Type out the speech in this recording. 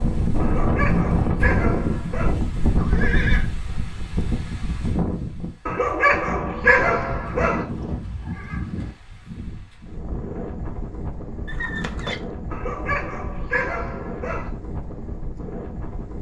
(no speech)